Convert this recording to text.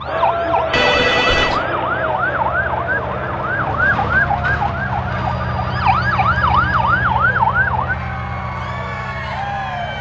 (no speech)